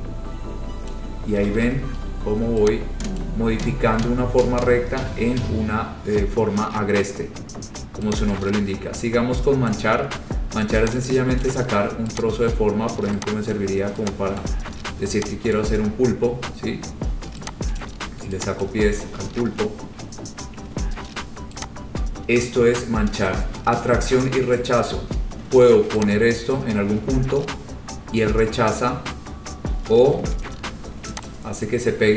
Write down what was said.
Y ahí ven cómo voy modificando una forma recta en una forma agreste, como su nombre lo indica. Sigamos con manchar. Manchar es sencillamente sacar un trozo de forma. Por ejemplo, me serviría como para decir que quiero hacer un pulpo, ¿sí? Y le saco pies al pulpo. Esto es manchar. Atracción y rechazo. Puedo poner esto en algún punto y él rechaza o hace que se pegue